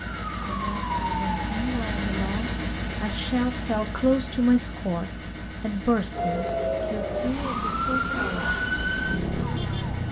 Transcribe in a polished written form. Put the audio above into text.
When he ran along, a shell fell close to my score, and bursting, killed 2 of the 4 fellows.